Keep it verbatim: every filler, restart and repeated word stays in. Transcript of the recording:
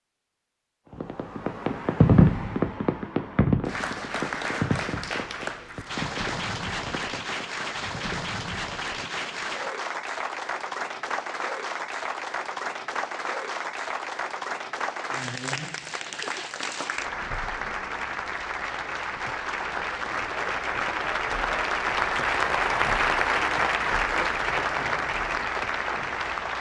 (no speech)